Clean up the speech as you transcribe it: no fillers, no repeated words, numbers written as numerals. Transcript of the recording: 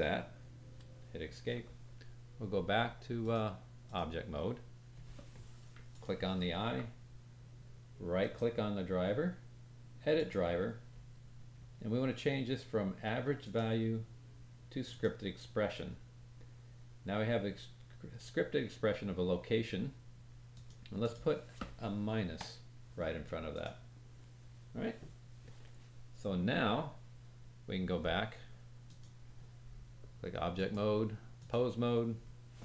that, hit escape. We'll go back to object mode, click on the eye, right click on the driver, edit driver, and we want to change this from average value to scripted expression. Now we have a scripted expression of a location, and let's put a minus right in front of that. All right, so now we can go back, click object mode, pose mode,